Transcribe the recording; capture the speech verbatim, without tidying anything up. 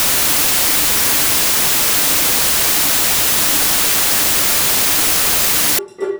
(no speech)